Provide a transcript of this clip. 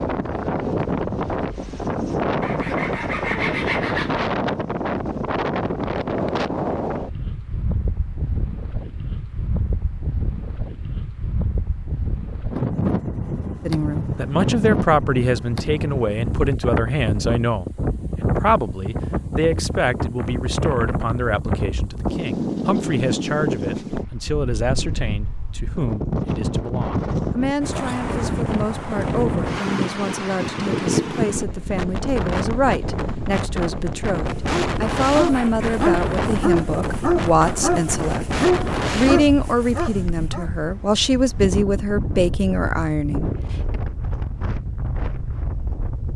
That much of their property has been taken away and put into other hands, I know, and probably they expect it will be restored upon their application to the king. Humphrey has charge of it until it is ascertained to whom it is to belong. A man's triumph is for the most part over when he is once allowed to take his place at the family table as a right, next to his betrothed. I followed my mother about with the hymn book, Watts and Select, reading or repeating them to her while she was busy with her baking or ironing.